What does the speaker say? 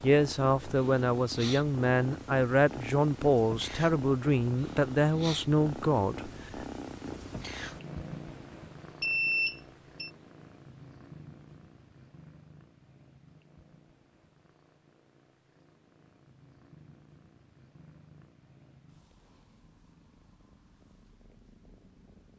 Years after, when I was a young man, I read Jean Paul's terrible dream that there was no God.